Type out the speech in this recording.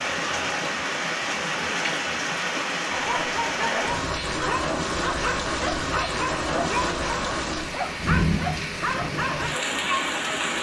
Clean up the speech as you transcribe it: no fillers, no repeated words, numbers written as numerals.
(no speech)